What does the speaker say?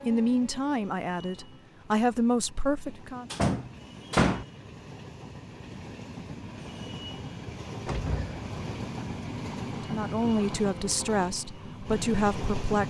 In the meantime, I added, I have the most perfect contract. Not only to have distressed, but to have perplexed